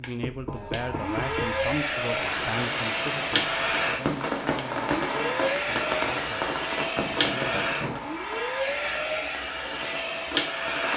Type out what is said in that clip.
been able to bear the wrath in some sort of Spanish Inquisition, then next time you are sure that Felipe IV has realized